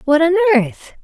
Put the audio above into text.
What on earth?